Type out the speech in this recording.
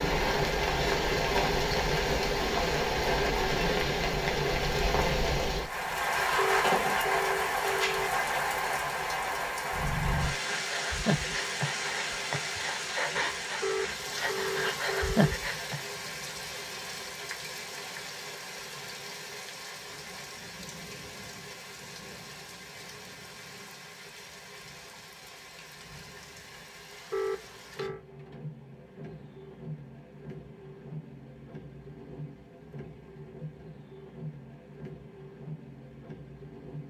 (no speech)